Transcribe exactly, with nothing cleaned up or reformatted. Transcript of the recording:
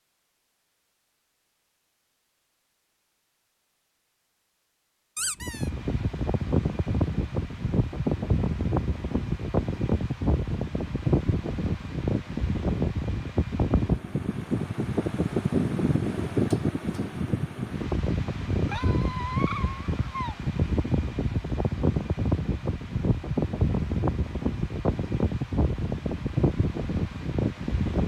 (no speech)